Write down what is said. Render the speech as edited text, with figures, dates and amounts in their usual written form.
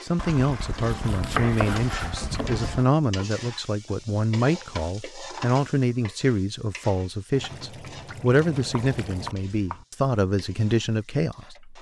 Something else apart from our three main interests is a phenomena that looks like what one might call an alternating series of falls of fishes. Whatever the significance may be, thought of as a condition of chaos.